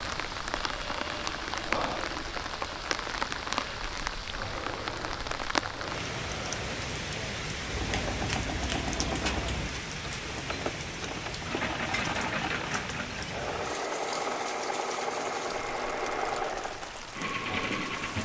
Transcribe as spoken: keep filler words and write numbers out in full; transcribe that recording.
(no speech)